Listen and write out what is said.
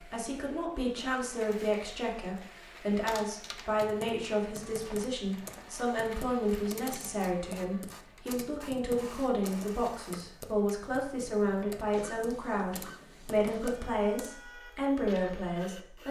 As he could not be Chancellor of the Exchequer, and as, by the nature of his disposition, some employment was necessary to him, he was looking to the cording of the boxes, or was closely surrounded by its own crowd, made up of players, embryo players,